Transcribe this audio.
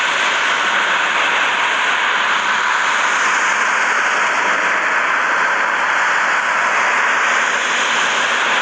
(no speech)